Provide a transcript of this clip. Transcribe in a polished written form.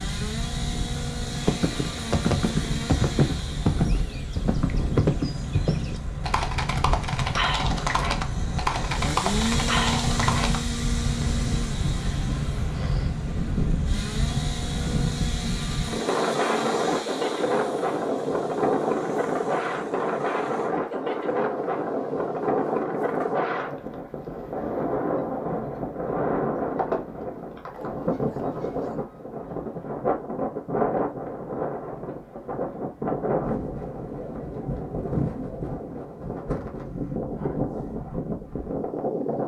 (no speech)